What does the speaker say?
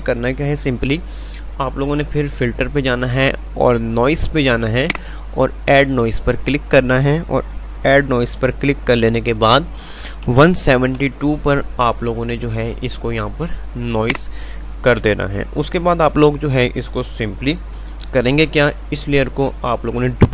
करना क्या है, सिंपली आप लोगों ने फिर फिल्टर पे जाना है और नॉइस पे जाना है और ऐड नॉइस पर क्लिक करना है। और ऐड नॉइस पर क्लिक कर लेने के बाद 172 पर आप लोगों ने जो है इसको यहाँ पर नॉइस कर देना है। उसके बाद आप लोग जो है इसको सिंपली करेंगे क्या, इस लेयर को आप लोगों ने